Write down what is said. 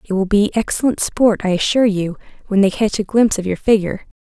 It will be excellent sport, I assure you, when they catch a glimpse of your figure.